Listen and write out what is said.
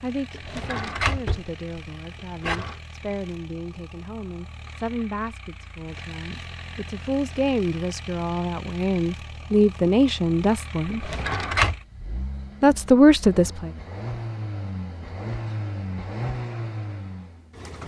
I think he said a prayer to the dear Lord for having spared him being taken home, and 7 baskets full tonight. It's a fool's game to risk her all that way and leave the nation desolate. That's the worst of this place.